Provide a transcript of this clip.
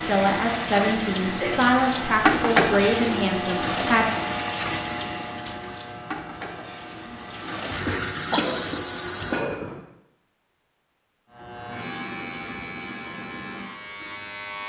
Stella at 17, stylish, practical, brave, and handsome.